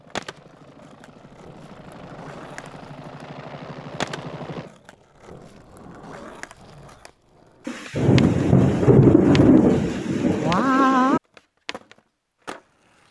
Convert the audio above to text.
(no speech)